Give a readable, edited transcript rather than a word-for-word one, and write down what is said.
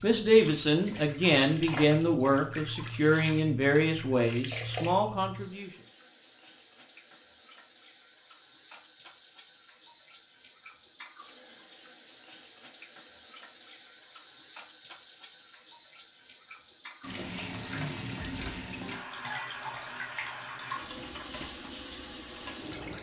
Miss Davison again began the work of securing in various ways small contributions.